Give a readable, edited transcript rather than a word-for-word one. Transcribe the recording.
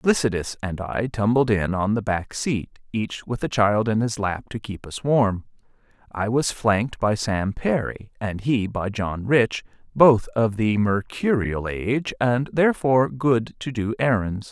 Lycidas and I tumbled in on the back seat, each with a child in his lap to keep us warm. I was flanked by Sam Perry, and he by John Rich, both of the mercurial age, and therefore good to do errands.